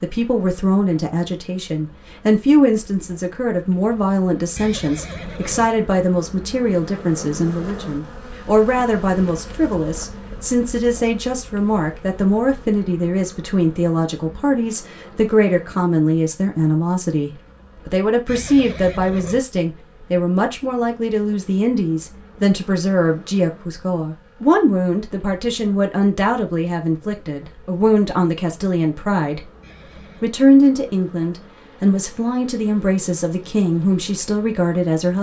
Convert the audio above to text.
The people were thrown into agitation, and few instances occurred of more violent dissensions, excited by the most material differences in religion, or rather by the most frivolous, since it is a just remark that the more affinity there is between theological parties, the greater commonly is their animosity. But they would have perceived that by resisting they were much more likely to lose the Indies than to preserve Guipúzcoa. One wound the partition would undoubtedly have inflicted, a wound on the Castilian pride, returned into England and was flying to the embraces of the king whom she still regarded as her husband.